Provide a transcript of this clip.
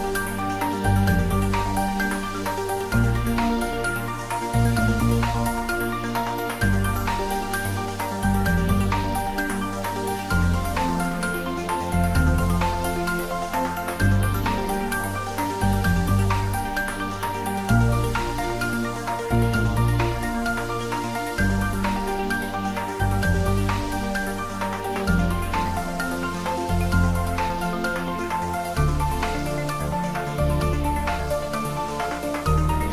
(no speech)